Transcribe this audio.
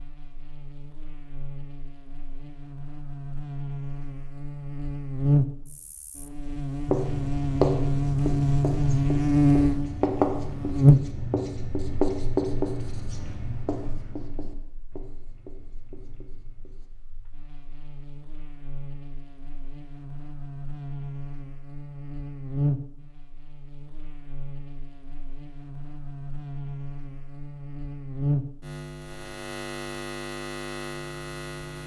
(no speech)